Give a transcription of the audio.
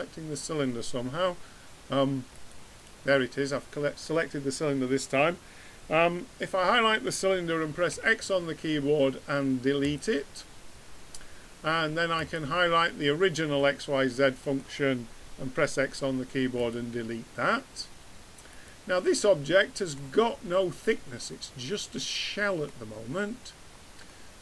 Selecting the cylinder somehow. There it is. I've selected the cylinder this time. If I highlight the cylinder and press X on the keyboard and delete it, and then I can highlight the original XYZ function and press X on the keyboard and delete that. Now this object has got no thickness, it's just a shell at the moment.